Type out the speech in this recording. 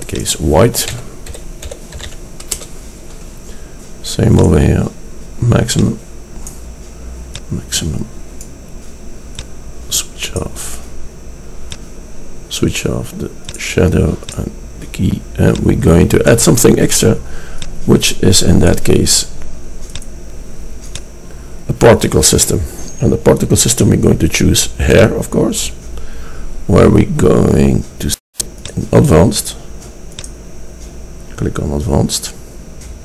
case white. Same over here, maximum, switch off the shadow and the key, and we're going to add something extra, which is in that case a particle system. And the particle system we're going to choose hair, of course, where we're going to advanced, click on advanced,